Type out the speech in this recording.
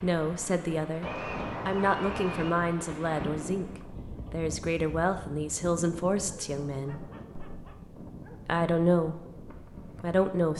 "No," said the other. "I'm not looking for mines of lead or zinc. There is greater wealth in these hills and forests, young man." "I don't know. I don't know,"